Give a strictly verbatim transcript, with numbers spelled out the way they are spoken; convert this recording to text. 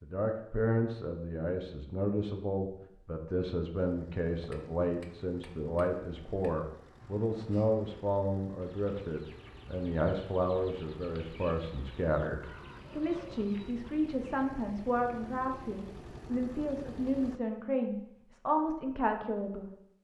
The dark appearance of the ice is noticeable, but this has been the case of late since the light is poor. Little snow has fallen or drifted, and the ice flowers are very sparse and scattered. The mischief these creatures sometimes work in grass fields and in fields of Nunez and grain is almost incalculable.